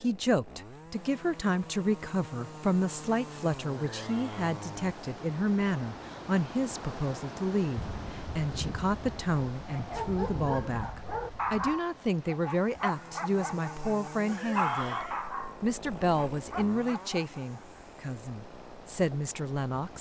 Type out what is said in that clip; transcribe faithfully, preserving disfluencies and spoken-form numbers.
He joked to give her time to recover from the slight flutter which he had detected in her manner on his proposal to leave, and she caught the tone and threw the ball back. I do not think they were very apt to do as my poor friend Hale did. Mister Bell was inwardly chafing. "Cousin," said Mister Lennox,